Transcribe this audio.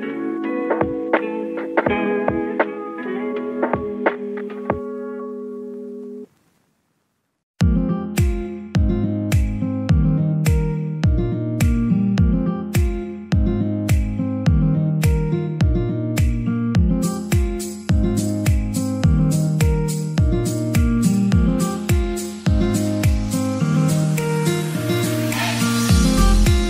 (no speech)